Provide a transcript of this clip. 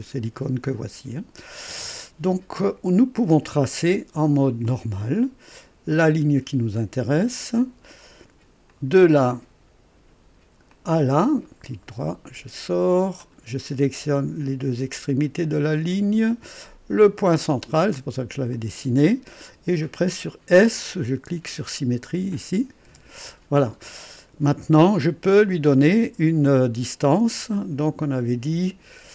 C'est l'icône que voici. Donc nous pouvons tracer en mode normal la ligne qui nous intéresse. De là à là, clic droit, je sors, je sélectionne les deux extrémités de la ligne, le point central, c'est pour ça que je l'avais dessiné, et je presse sur S, je clique sur symétrie ici. Voilà. Maintenant, je peux lui donner une distance, donc on avait dit